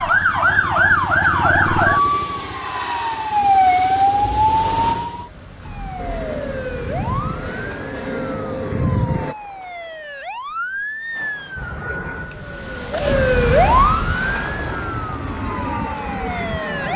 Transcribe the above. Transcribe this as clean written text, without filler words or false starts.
(no speech)